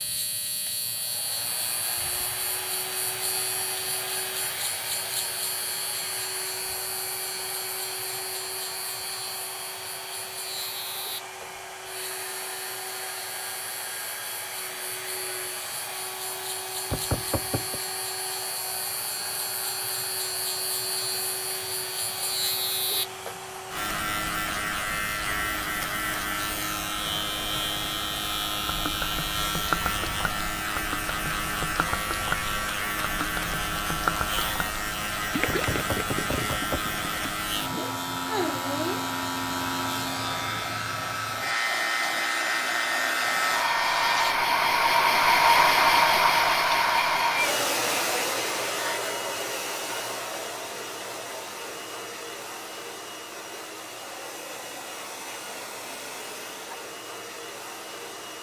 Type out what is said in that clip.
(no speech)